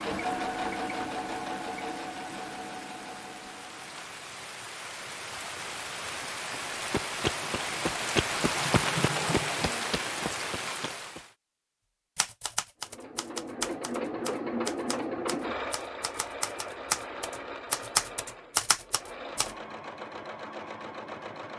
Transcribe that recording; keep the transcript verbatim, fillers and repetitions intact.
(no speech)